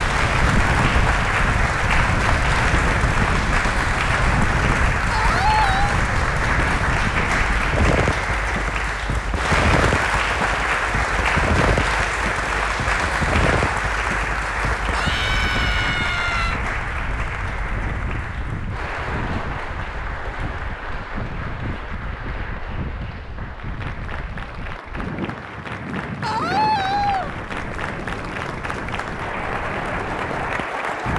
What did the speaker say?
(no speech)